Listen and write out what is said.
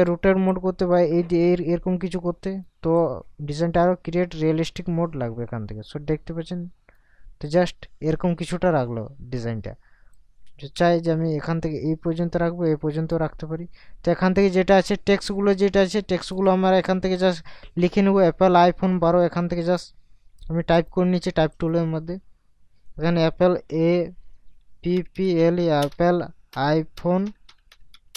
Rotor mode করতে বা এরকম কিছু করতে, তো ডিজাইনটা আরও ক্রিয়েট রিয়েলিস্টিক মোড লাগবে এখান থেকে। সো দেখতে পাচ্ছেন, তো জাস্ট এরকম কিছুটা রাখলো ডিজাইনটা। চাই যে আমি এখান থেকে এই পর্যন্ত রাখবো, এই পর্যন্ত রাখতে পারি। তো এখান থেকে যেটা আছে টেক্সটগুলো, টেক্সটগুলো আমরা এখান থেকে জাস্ট লিখে নেবো অ্যাপেল আইফোন 12। এখান থেকে জাস্ট আমি টাইপ করে নিচ্ছি টাইপ টুলের মধ্যে, এখানে অ্যাপেল APPLE অ্যাপেল আইফোন